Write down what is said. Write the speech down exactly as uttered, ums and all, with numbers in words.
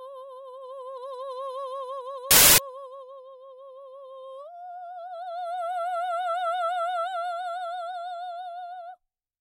(no speech)